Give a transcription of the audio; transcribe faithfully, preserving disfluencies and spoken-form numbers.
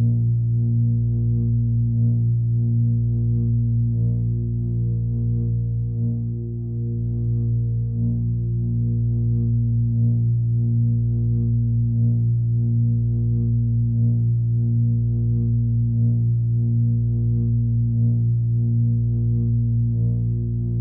(no speech)